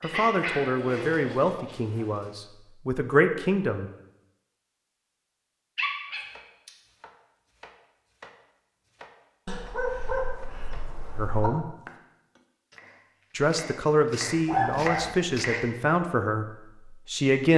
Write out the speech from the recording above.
Her father told her what a very wealthy king he was, with a great kingdom. Her home, dressed the color of the sea, and all its fishes had been found for her. She again